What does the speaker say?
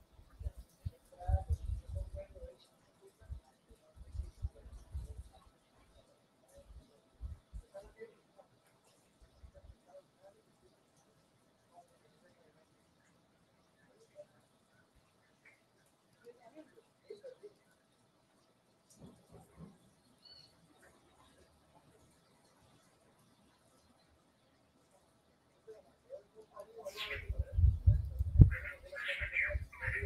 (no speech)